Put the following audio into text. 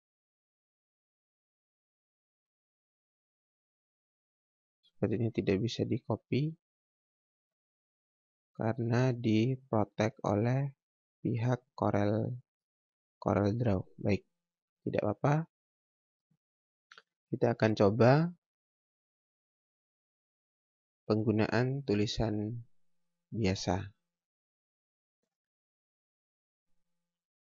Sepertinya tidak bisa di copy karena diprotek oleh pihak CorelDRAW. Baik, tidak apa-apa. Kita akan coba penggunaan tulisan biasa.